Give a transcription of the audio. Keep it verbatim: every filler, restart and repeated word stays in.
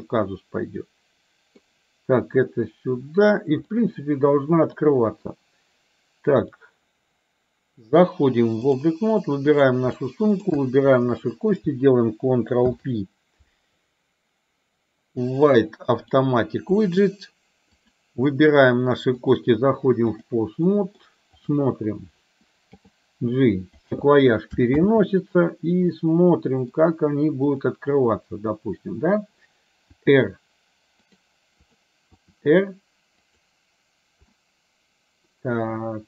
казус пойдет. Так, это сюда. И в принципе должна открываться. Так. Заходим в Object Mode, выбираем нашу сумку, выбираем наши кости, делаем контрол пи. White Automatic Widget. Выбираем наши кости, заходим в Pose Mode, смотрим. G. Саквояж переносится и смотрим, как они будут открываться, допустим, да? R. R. Так.